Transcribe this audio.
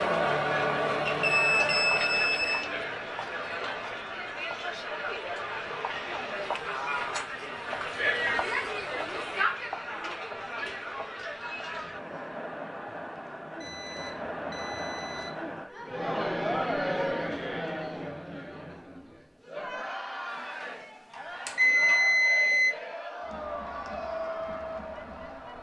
(no speech)